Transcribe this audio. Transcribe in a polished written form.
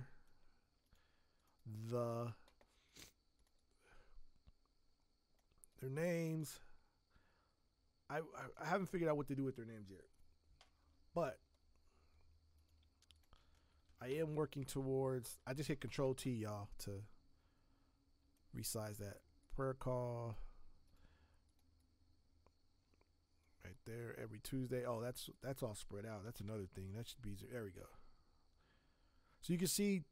their names. I haven't figured out what to do with their names yet, but I am working towards. I just hit Control T, y'all, to resize that prayer call right there every Tuesday. Oh, that's all spread out. That's another thing. That should be easier. There we go. So you can see